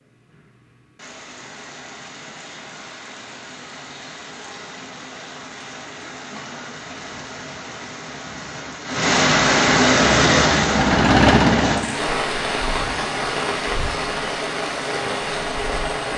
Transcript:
(no speech)